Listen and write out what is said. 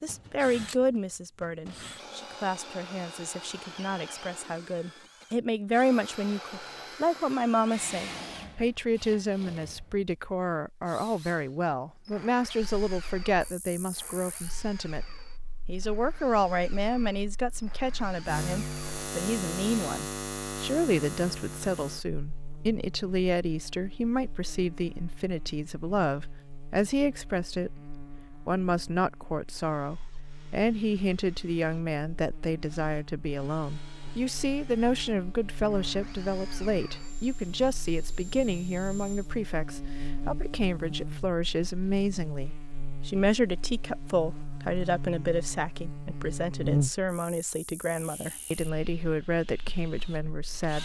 This is very good, Mrs. Burden. She clasped her hands as if she could not express how good. It make very much when you cook, like what my mamma say. Patriotism and esprit de corps are all very well, but masters a little forget that they must grow from sentiment. He's a worker all right, ma'am, and he's got some catch on about him, but he's a mean one. Surely the dust would settle soon. In Italy at Easter he might perceive the infinities of love. As he expressed it, one must not court sorrow, and he hinted to the young man that they desired to be alone. You see, the notion of good fellowship develops late. You can just see its beginning here among the prefects. Up at Cambridge it flourishes amazingly. She measured a teacupful, tied it up in a bit of sacking, and presented it ceremoniously to grandmother. A maiden lady who had read that Cambridge men were sad